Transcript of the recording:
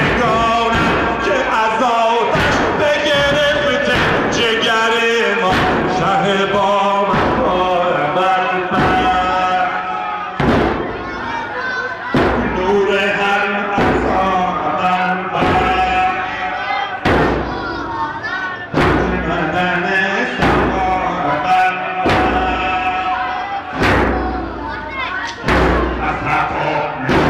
(no speech)